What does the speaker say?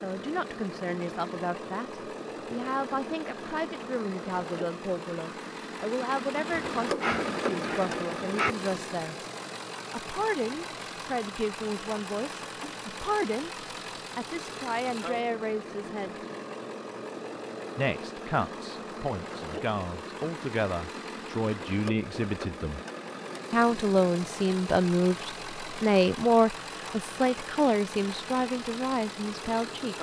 So do not concern yourself about that. We have, I think, a private room in the castle del Popolo. I will have whatever it costs to choose Buffalo, and we can rest there. A pardon? cried the pupil with one voice. A pardon? At this cry, Andrea raised his head. Next, cuts, points, and guards, all together. Troy duly exhibited them. The Count alone seemed unmoved. Nay, more, a slight colour seemed striving to rise in his pale cheek.